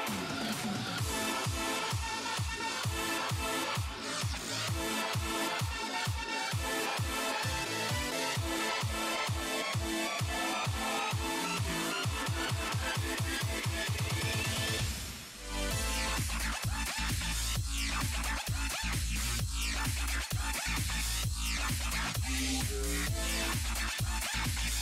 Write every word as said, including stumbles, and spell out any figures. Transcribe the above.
(no speech)